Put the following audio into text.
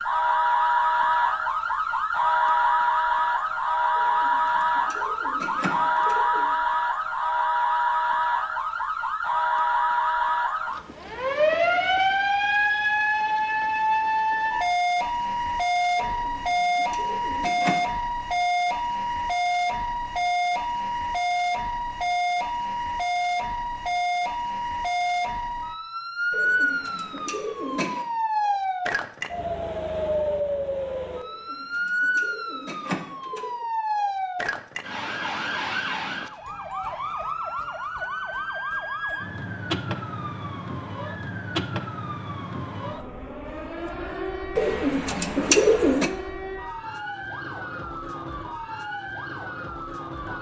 (no speech)